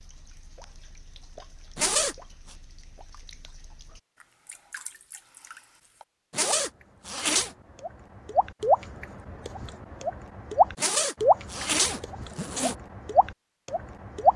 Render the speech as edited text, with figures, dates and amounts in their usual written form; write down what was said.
(no speech)